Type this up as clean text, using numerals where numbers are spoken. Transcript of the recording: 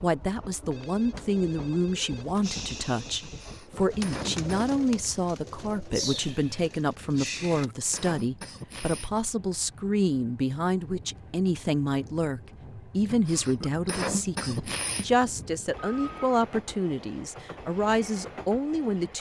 Why, that was the one thing in the room she wanted to touch. For in it she not only saw the carpet which had been taken up from the floor of the study, but a possible screen behind which anything might lurk, even his redoubtable secret. Justice at unequal opportunities arises only when the